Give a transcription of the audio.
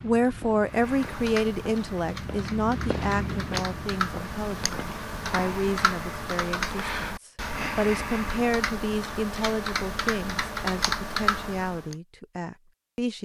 Wherefore every created intellect is not the act of all things intelligible, by reason of its very existence, but is compared to these intelligible things as the potentiality to act.